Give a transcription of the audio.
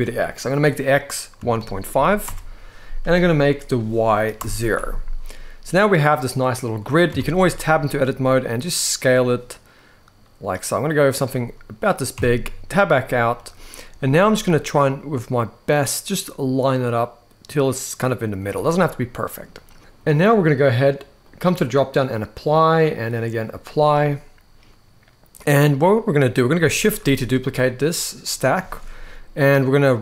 the x. I'm going to make the x 1.5 and I'm going to make the y 0. So now we have this nice little grid. You can always tab into edit mode and just scale it like so. I'm going to go with something about this big, tab back out, and now I'm just going to try and, with my best, just line it up till it's kind of in the middle. It doesn't have to be perfect. And now we're going to go ahead, come to the drop down and apply, and then again apply. And what we're going to do, we're going to go Shift D to duplicate this stack, and we're going to